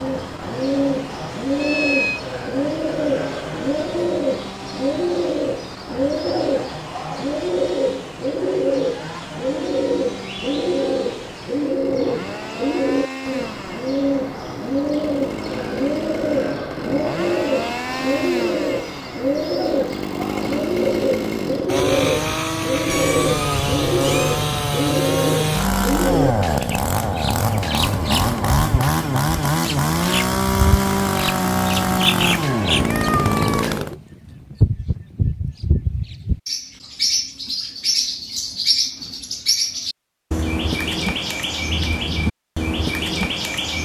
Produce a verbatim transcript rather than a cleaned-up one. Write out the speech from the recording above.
(no speech)